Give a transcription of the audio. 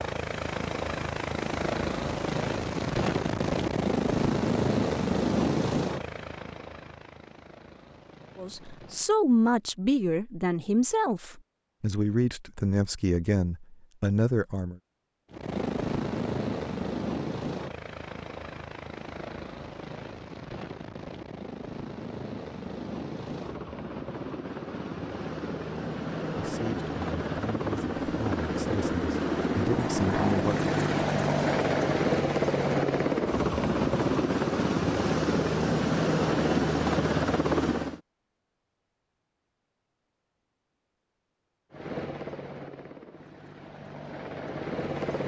Was so much bigger than himself. As we reached the Nevsky again, another armored besieged citizens and didn't seem to know what to do.